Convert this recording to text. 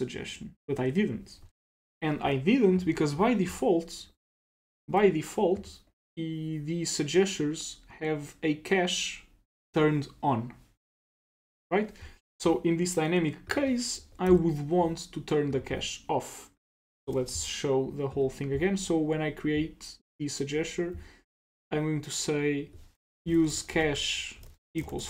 suggestion, but I didn't. And I didn't because by default, the suggesters have a cache turned on, right? So in this dynamic case, I would want to turn the cache off. So let's show the whole thing again. So when I create the suggester, I'm going to say use cache equals